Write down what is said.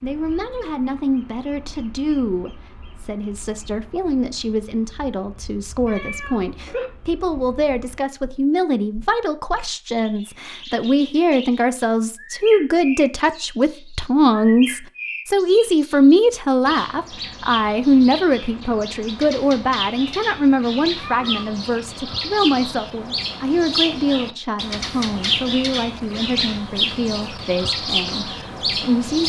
"They were men who had nothing better to do," said his sister, feeling that she was entitled to score this point. "People will there discuss with humility vital questions that we here think ourselves too good to touch with tongs. So easy for me to laugh, I, who never repeat poetry, good or bad, and cannot remember one fragment of verse to thrill myself with. I hear a great deal of chatter at home, for we, like you, entertain a great deal. Face pain." You see,